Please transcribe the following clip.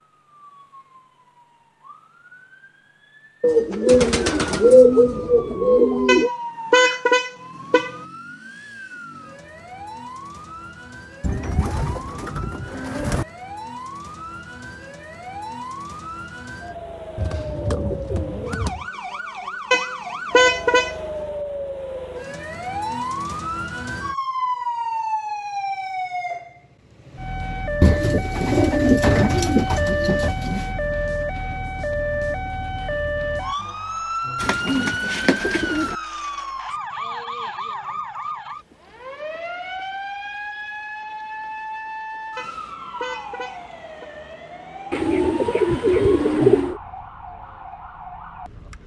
(no speech)